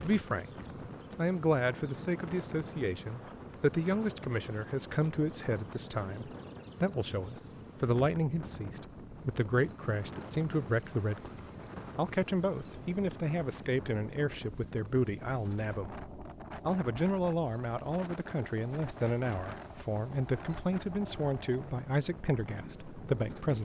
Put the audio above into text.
To be frank, I am glad for the sake of the association that the youngest commissioner has come to its head at this time. That will show us, for the lightning had ceased, with the great crash that seemed to have wrecked the Red Cliff. I'll catch them both. Even if they have escaped in an airship with their booty, I'll nab them. I'll have a general alarm out all over the country in less than an hour, and the complaints have been sworn to by Isaac Pendergast, the bank president.